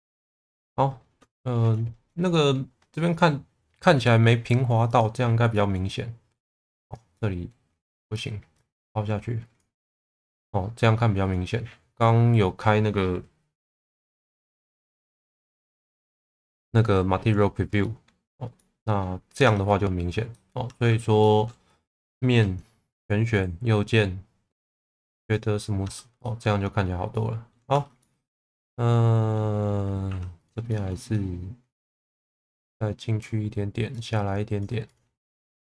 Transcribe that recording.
好，那个这边看起来没平滑到，这样应该比较明显。哦，这里不行，凹下去。哦，这样看比较明显。刚有开那个 Material Preview。哦，那这样的话就明显。哦，所以说面全选右键，觉得smooth。哦，这样就看起来好多了。好，这边还是再进去一点点，下来一点点。